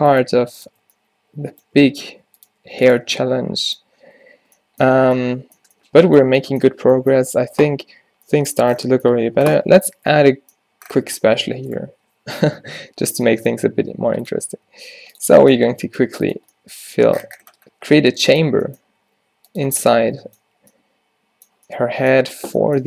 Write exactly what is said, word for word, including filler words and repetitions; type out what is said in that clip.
part of the big hair challenge. Um, but we're making good progress. I think things start to look already better. Let's add a quick special here just to make things a bit more interesting. So we're going to quickly fill, create a chamber inside her head for